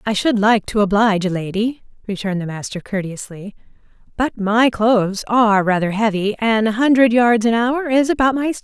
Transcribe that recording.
"I should like to oblige a lady," returned the master courteously, "but my clothes are rather heavy, and 100 yards an hour is about my